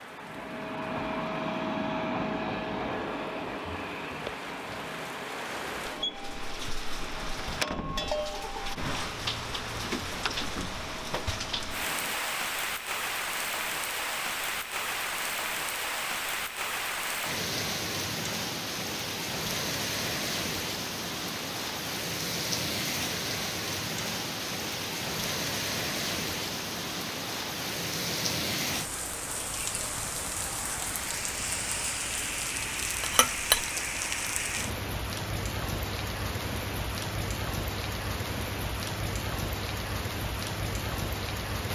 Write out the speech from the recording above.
(no speech)